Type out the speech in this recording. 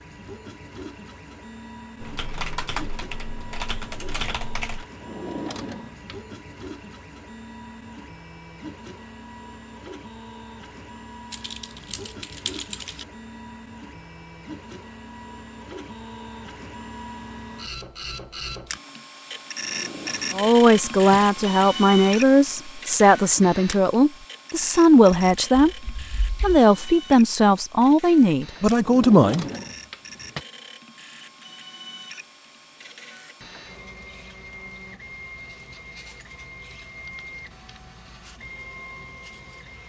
Always glad to help my neighbors, said the snapping turtle. The sun will hatch them, and they'll feed themselves all they need. But I go to mine.